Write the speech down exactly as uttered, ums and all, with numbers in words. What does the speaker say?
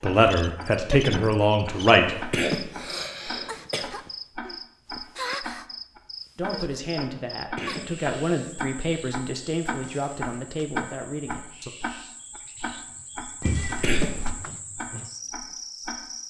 The letter had taken her long to write. Don put his hand into the hat, took out one of the three papers, and disdainfully dropped it on the table without reading it.